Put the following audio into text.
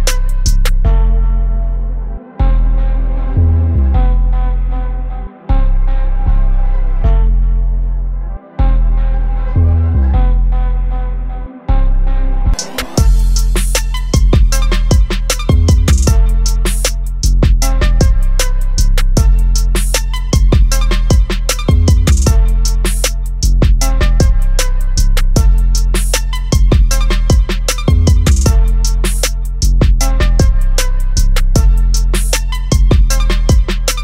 (no speech)